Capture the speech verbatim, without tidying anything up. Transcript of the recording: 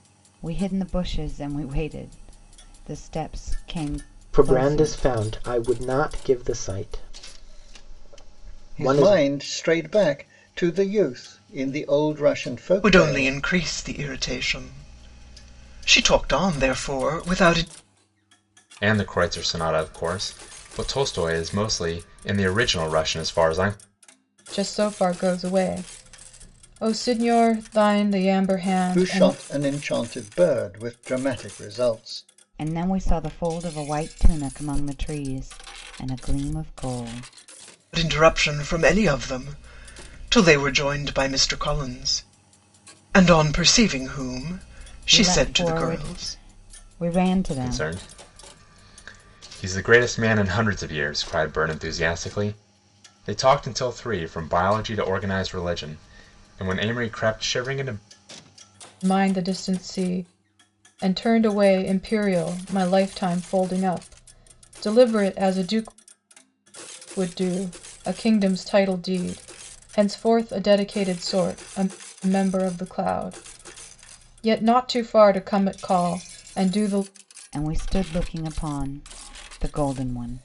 We hid in the bushes and we waited. The steps came For closer. Brandis found I would not give the sight. His One mind is... strayed back to the youth in the old Russian folk would only increase the irritation. She talked on, therefore, without it. And the Kreutzer Sonata, of course, but Tolstoy is mostly in the original Russian as far as I'm... Just so far goes away. O Signor, thine the amber hand... Who shot an enchanted bird with dramatic results. And then we saw the fold of a white tunic among the trees, and a gleam of gold. Interruption from any of them, till they were joined by Mister Collins. And on perceiving whom, she said to the girls... We ran to them. Concerned. He's the greatest man in hundreds of years, cried Bert enthusiastically. They talked until three, from biology to organized religion, and when Amory crept shivering into... Mind the distant sea, and turned away imperial, my lifetime folding up, deliberate as a duke would do, a kingdom's title deed, henceforth a dedicated sort, a member of the cloud, yet not too far to come at call, and do the... And we stood looking upon the golden one.